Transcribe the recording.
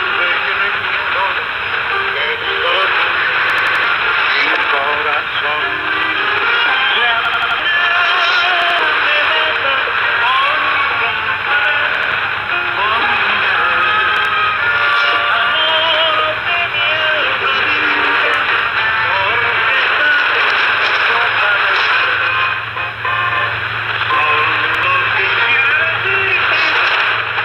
(no speech)